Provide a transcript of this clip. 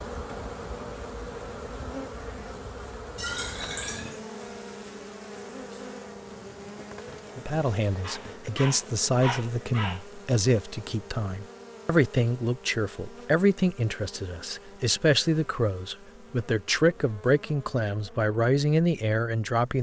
The paddle handles against the sides of the canoe, as if to keep time. Everything looked cheerful. Everything interested us, especially the crows, with their trick of breaking clams by rising in the air and dropping